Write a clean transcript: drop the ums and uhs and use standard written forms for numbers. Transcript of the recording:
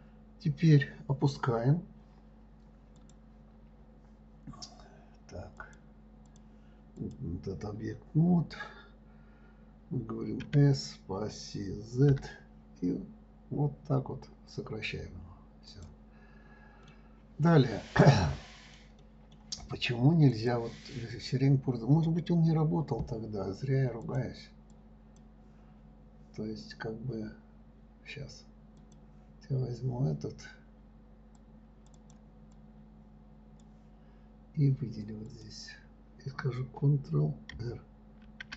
Теперь опускаем. Так. Этот объект мод. Мы говорим S по оси Z. И вот так вот сокращаем его. Все. Далее. Почему нельзя вот все время пользоваться? Может быть, он не работал тогда. Зря я ругаюсь. То есть, как бы, сейчас я возьму этот и выделю вот здесь. И скажу Ctrl-R.